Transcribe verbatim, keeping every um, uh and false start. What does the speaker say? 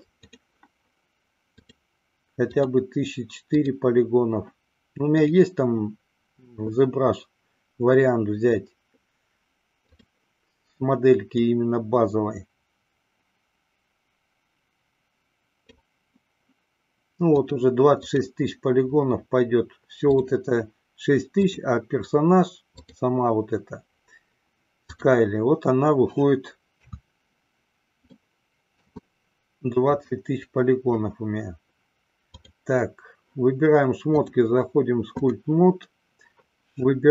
хотя бы тысяча четыре полигонов. У меня есть там ZBrush вариант взять с модельки именно базовой. Ну вот уже двадцать шесть тысяч полигонов пойдет. Все вот это шесть тысяч, а персонаж, сама вот эта Скайли, вот она выходит двадцать тысяч полигонов у меня. Так, выбираем шмотки, заходим в скульпт мод, выбираем